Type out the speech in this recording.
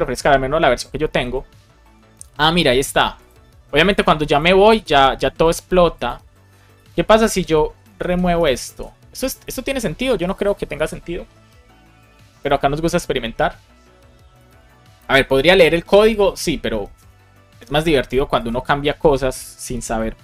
refrescar, al menos la versión que yo tengo. Ah, mira, ahí está. Obviamente cuando ya me voy, ya todo explota. ¿Qué pasa si yo remuevo esto? ¿Esto tiene sentido? Yo no creo que tenga sentido. Pero acá nos gusta experimentar. A ver, ¿podría leer el código? Sí, pero es más divertido cuando uno cambia cosas sin saber